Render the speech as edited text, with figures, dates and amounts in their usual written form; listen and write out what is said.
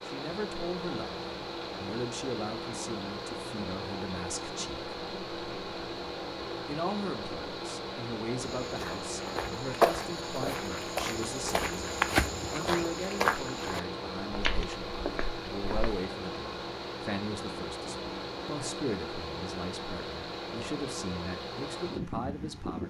She never told her lover, nor did she allow concealment to feed on her damask cheek. In all her appearance, in her ways about the house, in her accustomed quiet manner, she was the same as ever, until we were getting the point carriage behind the impatient eye, and we were well away from the door. Fanny was the first to speak. Most spirited woman, his life's partner, we should have seen that, mixed with the pride of his poverty,